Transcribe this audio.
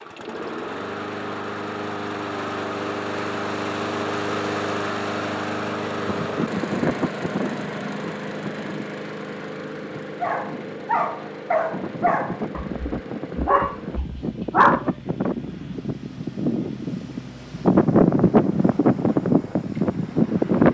(no speech)